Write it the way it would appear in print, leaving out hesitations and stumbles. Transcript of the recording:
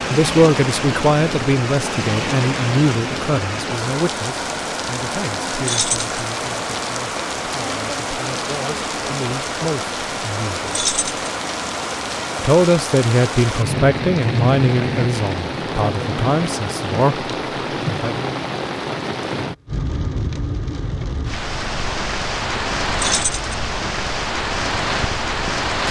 This work it is required that we investigate any unusual occurrence we may witness, and the things experienced by the most unusual. He told us that he had been prospecting and mining in Arizona, part of the time since the war.